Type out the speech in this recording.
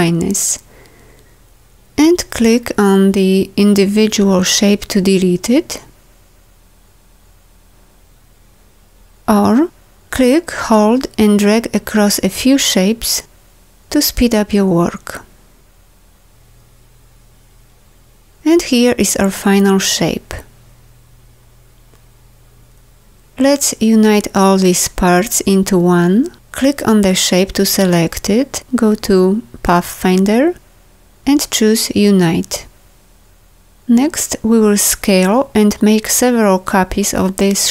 dryness. And click on the individual shape to delete it. Or click, hold and drag across a few shapes to speed up your work. And here is our final shape. Let's unite all these parts into one. Click on the shape to select it, go to Pathfinder and choose Unite. Next we will scale and make several copies of this